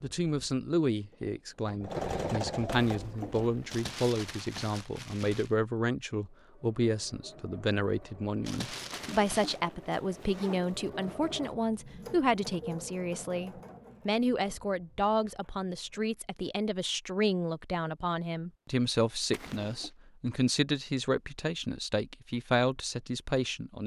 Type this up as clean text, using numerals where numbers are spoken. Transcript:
"The tomb of St. Louis," he exclaimed, and his companions involuntarily followed his example and made a reverential obeisance to the venerated monument. By such epithet was Piggy known to unfortunate ones who had to take him seriously. Men who escort dogs upon the streets at the end of a string looked down upon him. Himself sick nurse, and considered his reputation at stake if he failed to set his patient on